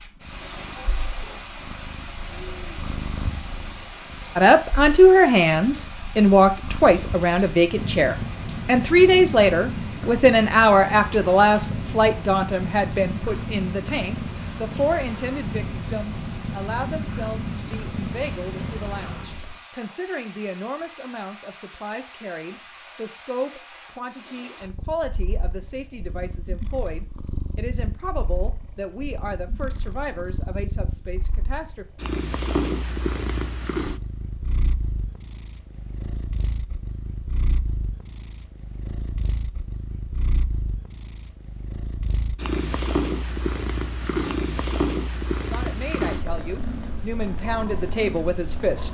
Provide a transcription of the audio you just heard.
Got up onto her hands and walked twice around a vacant chair. And 3 days later, within an hour after the last flight Dauntum had been put in the tank, the 4 intended victims allowed themselves to be inveigled into the lounge. Considering the enormous amounts of supplies carried, the scope, quantity, and quality of the safety devices employed, it is improbable that we are the first survivors of a subspace catastrophe. Got it made, I tell you. Newman pounded the table with his fist.